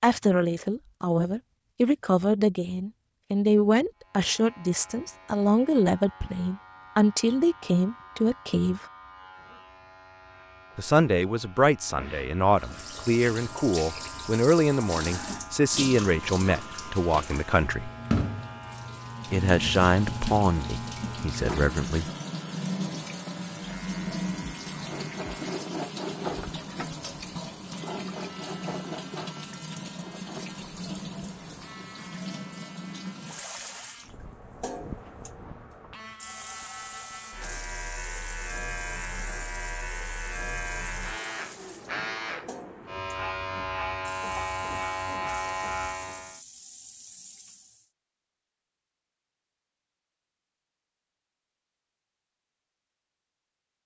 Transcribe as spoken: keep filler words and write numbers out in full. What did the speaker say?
After a little, however, he recovered again, and they went a short distance along a level plain until they came to a cave. The Sunday was a bright Sunday in autumn, clear and cool, when early in the morning Sissy and Rachel met to walk in the country. "It has shined upon me," he said reverently.